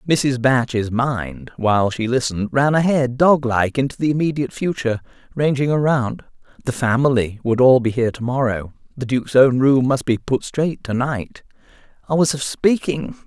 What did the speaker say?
Mrs. Batch's mind, while she listened, ran ahead dog-like into the immediate future, ranging around. The family would all be here tomorrow. The Duke's own room must be put straight tonight. I was speaking